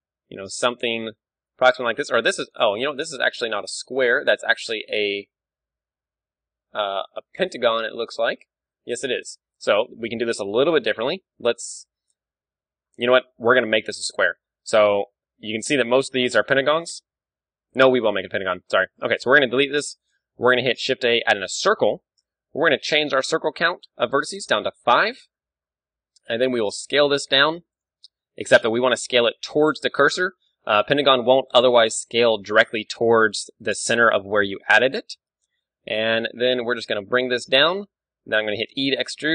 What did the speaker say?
something approximately like this. Or this is, this is actually not a square. That's actually a pentagon, it looks like. Yes, it is. So we can do this a little bit differently. You know what? We're going to make this a square. So you can see that most of these are pentagons. No, we won't make a pentagon. Sorry. Okay, so we're going to delete this. We're going to hit Shift-A, add in a circle. We're going to change our circle count of vertices down to 5. And then we will scale this down, except that we want to scale it towards the cursor. Pentagon won't otherwise scale directly towards the center of where you added it. And then we're just going to bring this down. Then I'm going to hit E to extrude.